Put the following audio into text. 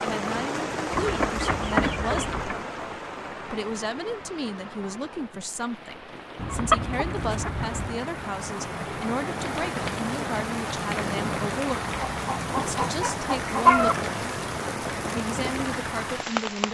had not even concluded for certain that it was the Pope. But it was evident to me that he was looking for something, since he carried the bust past the other houses in order to break it in the garden which had a lamp overlooking it. So just take one look at it. He examined the carpet and the window